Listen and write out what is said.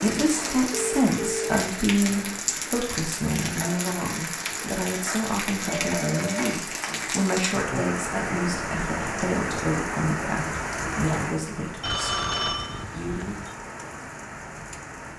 With this sense of being hopelessly alone that I would so often felt during the week, when my short legs at least effort failed to overcome the fact that I was late. You